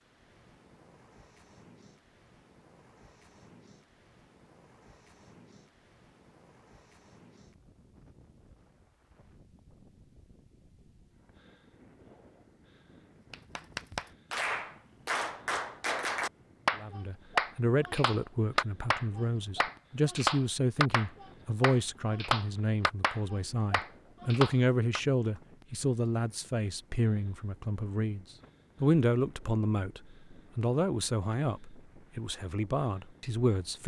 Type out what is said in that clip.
Lavender, and a red coverlet worked in a pattern of roses. Just as he was so thinking, a voice cried upon his name from the causeway side, and looking over his shoulder, he saw the lad's face peering from a clump of reeds. The window looked upon the moat, and although it was so high up, it was heavily barred. His words